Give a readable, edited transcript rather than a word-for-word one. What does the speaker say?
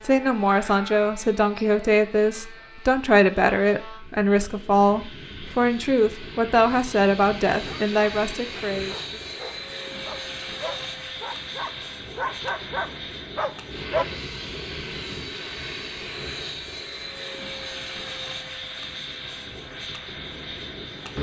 "Say no more, Sancho," said Don Quixote at this; "don't try to better it, and risk a fall; for in truth what thou hast said about death in thy rustic phrase